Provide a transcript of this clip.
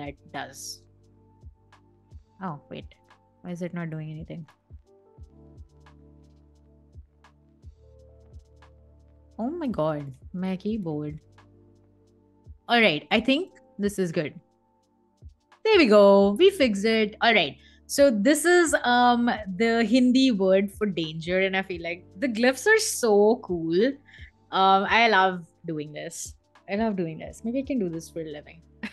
that does. Oh, wait. Why is it not doing anything? Oh my god, my keyboard. Alright, I think this is good. There we go. We fixed it. Alright. So this is the Hindi word for danger, and I feel like the glyphs are so cool. I love doing this. Maybe I can do this for a living.